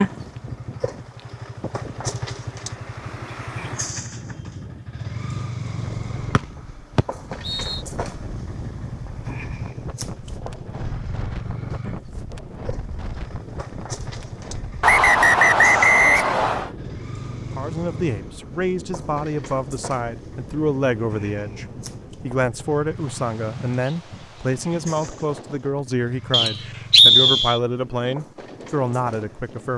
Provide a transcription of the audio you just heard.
Tarzan of the Apes raised his body above the side and threw a leg over the edge. He glanced forward at Usanga, and then, placing his mouth close to the girl's ear, he cried, "Have you ever piloted a plane?" The girl nodded a quick affirmative.